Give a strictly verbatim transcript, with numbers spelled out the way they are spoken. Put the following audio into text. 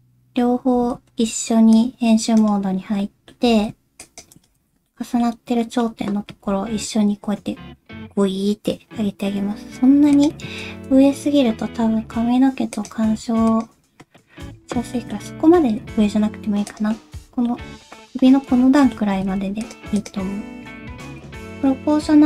両方一緒に編集モードに入って、重なってる頂点のところを一緒にこうやってグイーって上げてあげます。そんなに上すぎると多分髪の毛と干渉しやすいから、そこまで上じゃなくてもいいかな。この首のこの段くらいまででいいと思う。プロポーショナル